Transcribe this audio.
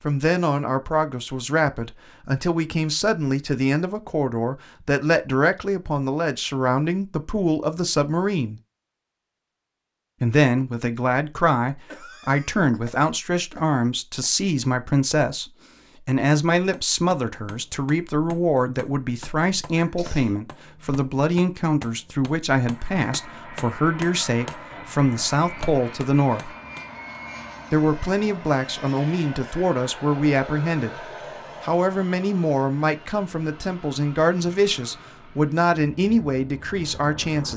From then on, our progress was rapid, until we came suddenly to the end of a corridor that led directly upon the ledge surrounding the pool of the submarine. And then, with a glad cry, I turned with outstretched arms to seize my princess, and as my lips smothered hers, to reap the reward that would be thrice ample payment for the bloody encounters through which I had passed for her dear sake from the South Pole to the North. There were plenty of blacks on Omine to thwart us were we apprehended. However many more might come from the temples and gardens of Issus would not in any way decrease our chances.